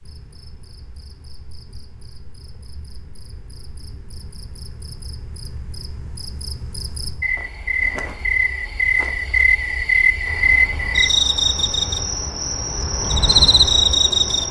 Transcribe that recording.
(no speech)